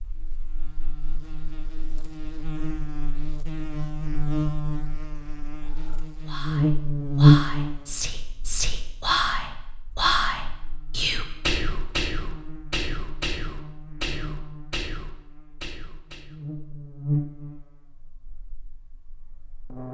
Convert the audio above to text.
(no speech)